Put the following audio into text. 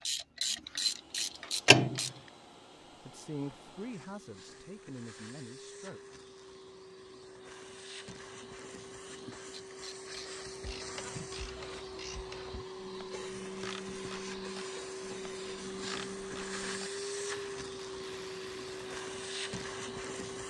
Had seen 3 hazards taken in as many strokes.